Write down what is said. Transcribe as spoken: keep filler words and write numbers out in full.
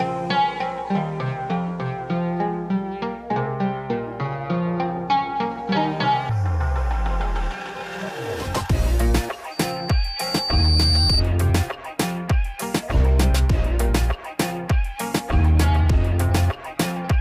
(no speech)